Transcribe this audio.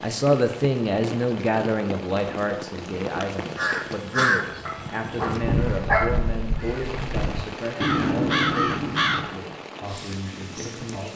I saw the thing as no gathering of light hearts and gay islands, but brimmers, after the manner of poor men poisoned by the suppression of all their cravings, with offerings of infinite